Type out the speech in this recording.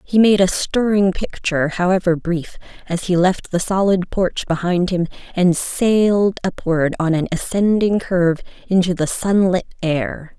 He made a stirring picture, however brief, as he left the solid porch behind him and sailed upward on an ascending curve into the sunlit air.